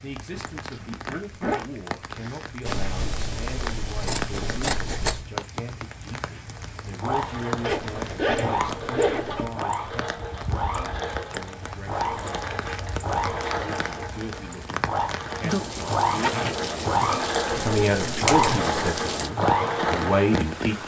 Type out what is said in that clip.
The existence of the Awful War cannot be allowed to stand in the way of the removal of this gigantic duty. There were during this night at least 25 hostages liberated during the Great Convocation. This is a filthy looking counterfeit war coming out of Turkey respectively, arrayed in deep